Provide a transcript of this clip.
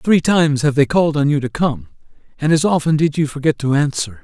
3 times have they called on you to come, and as often did you forget to answer.